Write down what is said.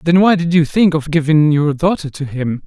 Then why did you think of giving your daughter to him?